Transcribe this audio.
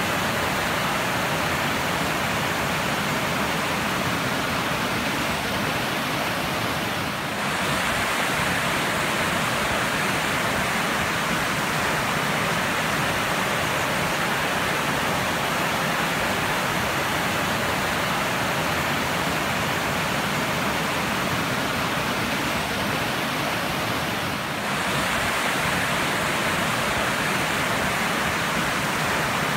(no speech)